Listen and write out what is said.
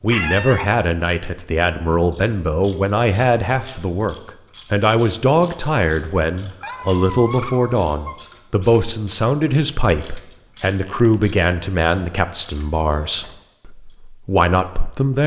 We never had a night at the Admiral Benbow when I had half the work, and I was dog-tired when, a little before dawn, the boatswain sounded his pipe, and the crew began to man the capstan bars. "Why not put them there?"